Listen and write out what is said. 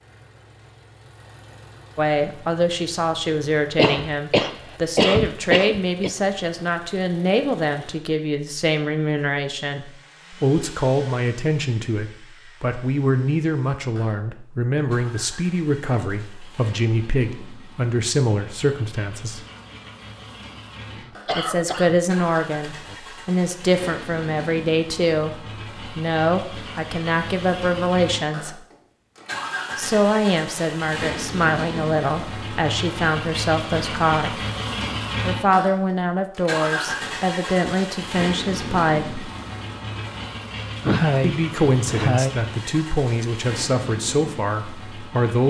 way, although she saw she was irritating him. The state of trade may be such as not to enable them to give you the same remuneration. Oates called my attention to it, but we were neither much alarmed, remembering the speedy recovery of Jimmy Pigg under similar circumstances. It's as good as an organ, and is different from every day too. No, I cannot give up Revelations. So I am, said Margaret, smiling a little, as she found herself thus caught. Her father went out of doors, evidently to finish his pipe. It may be coincidence that the two ponies which have suffered so far are those